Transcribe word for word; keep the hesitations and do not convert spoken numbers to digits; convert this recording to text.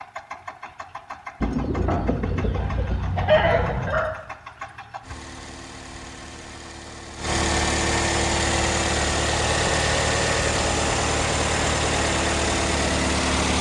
(no speech)